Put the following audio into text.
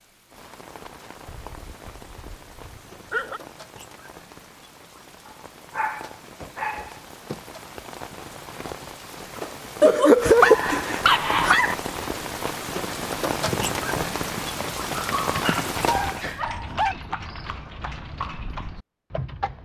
(no speech)